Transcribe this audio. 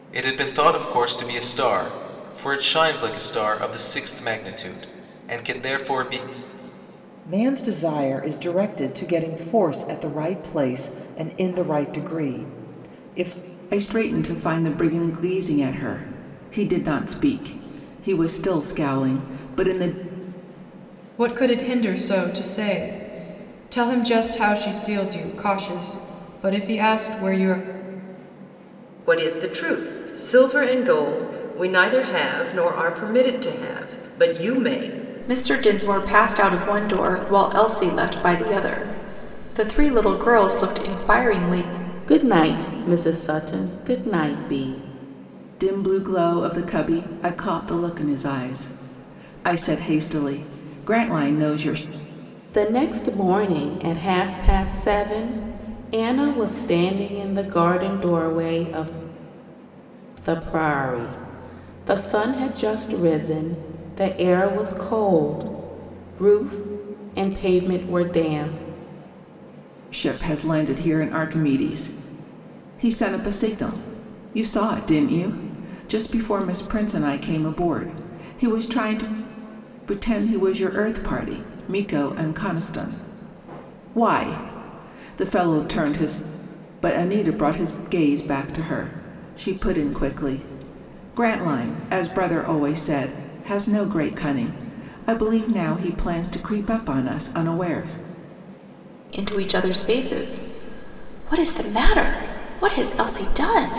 It had been thought, of course, to be a star, for it shines like a star of the 6th magnitude, and can therefore be... Man's desire is directed to getting force at the right place and in the right degree. If I straightened to find the brigand gazing at her. He did not speak. He was still scowling, but in the... What could it hinder so to say? Tell him just how she sealed you, cautious. But if he asked where you're... What is the truth? Silver and gold we neither have nor are permitted to have, but you may. Mr. Dinsmore passed out of one door, while Elsie left by the other. The 3 little girls looked inquiringly. Good night, Mrs. Sutton. Good night, Bee. Dim blue glow of the cubby, I caught the look in his eyes. I said hastily, Grantline knows you're... The next morning at 7:30, Anna was standing in the garden doorway of the Priory. The sun had just risen, the air was cold, roof and pavement were damp. Ship has landed here in Archimedes. He sent up a signal. You saw it, didn't you? Just before Miss Prince and I came aboard. He was trying to pretend he was your Earth party, Miko and Coniston. Why? The fellow turned his... But Anita brought his gaze back to her. She put in quickly. Grantline, as Brother always said, has no great cunning. I believe now he plans to creep up on us unawares. Into each other's faces. What is the matter? What has Elsie done?